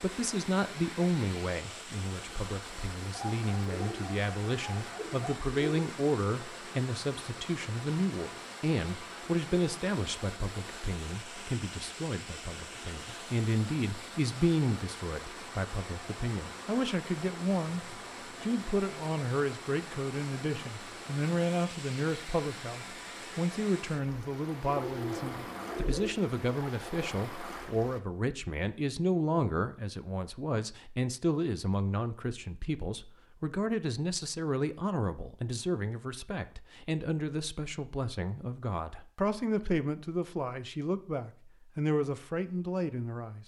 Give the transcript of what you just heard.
But this is not the only way in which public opinion is leading men to the abolition of the prevailing order and the substitution of a new order. And what has been established by public opinion can be destroyed by public opinion, and indeed is being destroyed by public opinion. I wish I could get warm. Jude put on her his greatcoat in addition, and then ran out to the nearest public house, whence he returned with a little bottle in his hand. The position of a government official or of a rich man is no longer, as it once was, and still is among non-Christian peoples, regarded as necessarily honorable and deserving of respect, and under the special blessing of God. Crossing the pavement to the fly, she looked back, and there was a frightened light in her eyes.